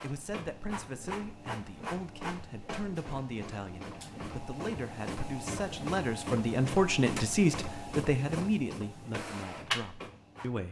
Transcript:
It was said that Prince Vasily and the old count had turned upon the Italian, but the later had produced such letters from the unfortunate deceased that they had immediately let the matter drop. Anyway,